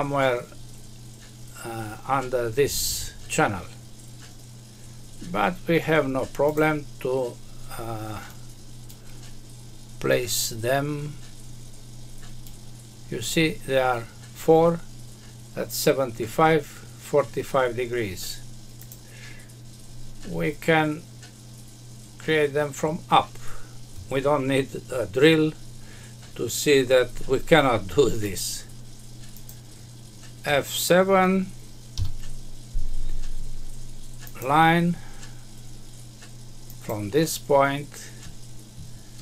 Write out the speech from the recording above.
somewhere under this channel, but we have no problem to place them. You see there are 4 at 75, 45 degrees. We can create them from up. We don't need a drill to see that we cannot do this. F7, line from this point